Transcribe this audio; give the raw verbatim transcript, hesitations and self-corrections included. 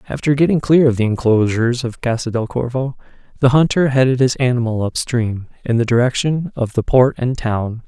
After getting clear of the enclosures of Casa del Corvo, the hunter headed his animal upstream, in the direction of the port and town.